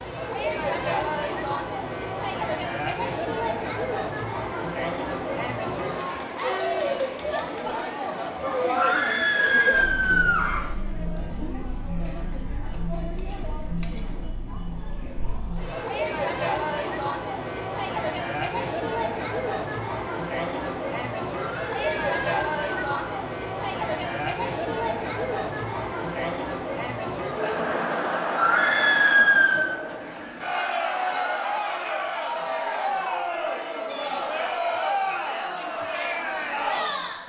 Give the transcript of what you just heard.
(no speech)